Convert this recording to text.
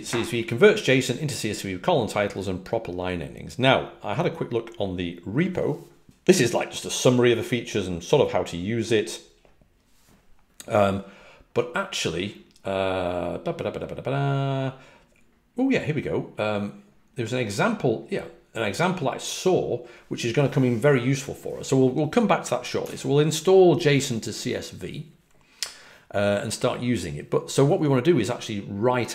CSV converts JSON into CSV with column titles and proper line endings. Now, I had a quick look on the repo. This is like just a summary of the features and sort of how to use it. But actually, oh yeah, here we go. There was an example, an example I saw, which is going to come in very useful for us. So we'll come back to that shortly. So we'll install JSON to CSV and start using it. But so what we want to do is actually write